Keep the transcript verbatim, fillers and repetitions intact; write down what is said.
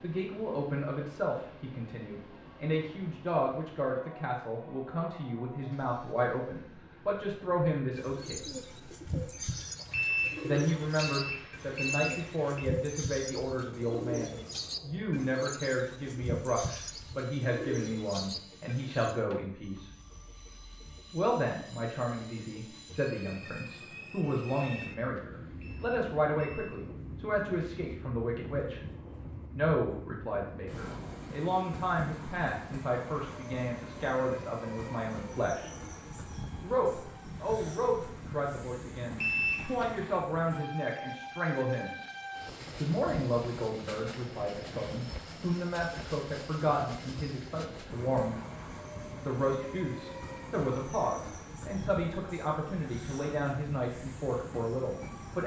"The gate will open of itself," he continued, "and a huge dog which guards the castle will come to you with his mouth wide open, but just throw him this oat cake." Then he remembered that the night before he had disobeyed the orders of the old man. "You never cared to give me a brush, but he has given me one, and he shall go in peace." "Well then, my charming Zizi," said the young prince, who was longing to marry her, "let us ride away quickly, so as to escape from the wicked witch." "No," replied the baker, "a long time has passed since I first began to scour this oven with my own flesh." "Rope! oh, rope!" cried the voice again. "Twine yourself round his neck and strangle him." "Good morning, lovely golden bird," replied the crone, whom the master cook had forgotten in his excitement to warn. "The roast goose." There was a pause, and Tubby took the opportunity to lay down his knife and fork for a little, but